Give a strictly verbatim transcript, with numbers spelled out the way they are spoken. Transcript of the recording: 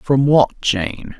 From what chain?